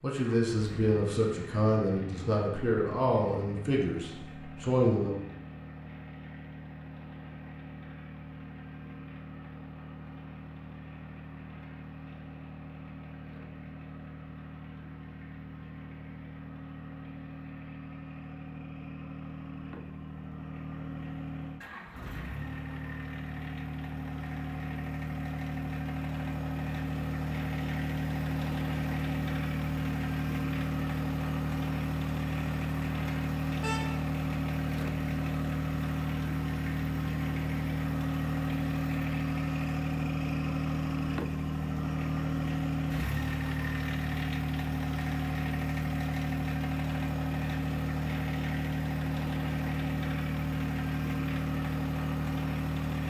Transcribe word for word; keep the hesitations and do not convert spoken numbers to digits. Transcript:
Much of this has been of such a kind that it does not appear at all in the figures, showing them